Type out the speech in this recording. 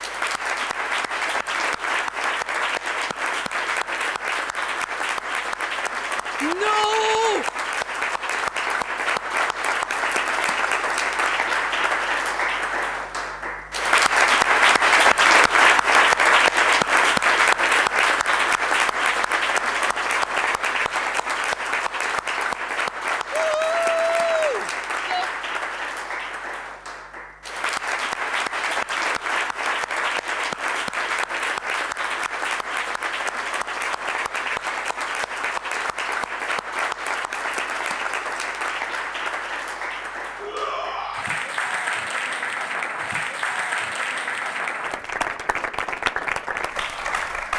No!